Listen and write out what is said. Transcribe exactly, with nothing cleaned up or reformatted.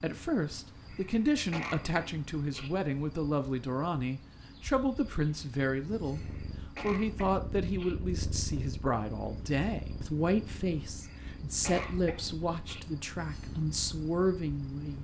At first, the condition attaching to his wedding with the lovely Dorani troubled the prince very little, for he thought that he would at least see his bride all day. With white face and set lips watched the track unswervingly